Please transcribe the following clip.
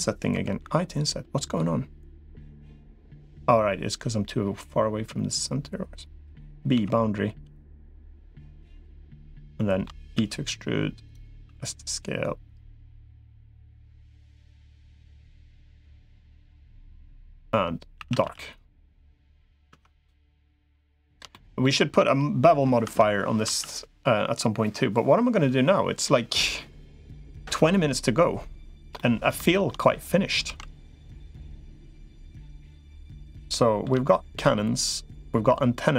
setting again. Height inset. What's going on? All right, it's because I'm too far away from the center. B, boundary. And then E to extrude. That's the scale. And dark. We should put a bevel modifier on this at some point too. But what am I going to do now? It's like 20 minutes to go. And I feel quite finished. So we've got cannons. We've got antennas.